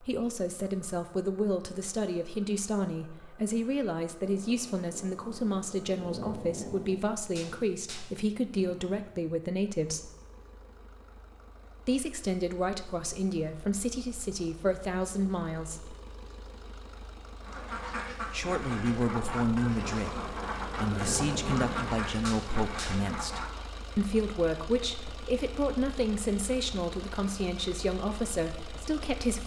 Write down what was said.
He also set himself with a will to the study of Hindustani, as he realized that his usefulness in the Quartermaster General's office would be vastly increased if he could deal directly with the natives. These extended right across India, from city to city for 1,000 miles. Shortly we were before New Madrid, and the siege conducted by General Pope commenced. Field work which, if it brought nothing sensational to the conscientious young officer, still kept his